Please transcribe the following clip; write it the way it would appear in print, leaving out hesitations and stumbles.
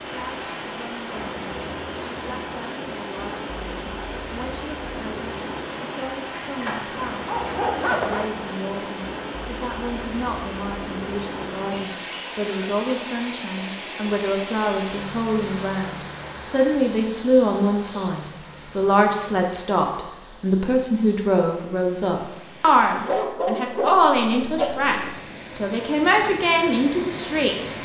That's wonderful. She sat down with a large spoon. When she looked about her, she saw that the sun had passed. It was late in the autumn, but that one could not remark in the beautiful garden, where there was always sunshine, and where there were flowers the whole year round. Suddenly they flew on one side. The large sled stopped, and the person who drove rose up, armed, and had fallen into its racks, till they came out again into the street.